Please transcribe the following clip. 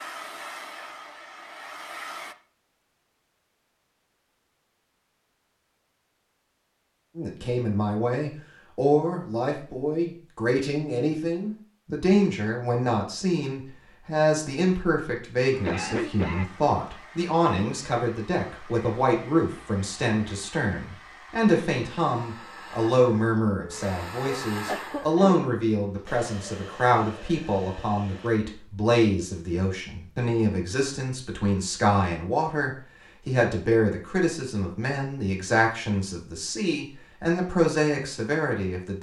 That came in my way, or lifebuoy grating anything? The danger, when not seen, has the imperfect vagueness of human thought. The awnings covered the deck with a white roof from stem to stern, and a faint hum, a low murmur of sad voices, alone revealed the presence of a crowd of people upon the great blaze of the ocean. The of existence between sky and water, he had to bear the criticism of men, the exactions of the sea, and the prosaic severity of the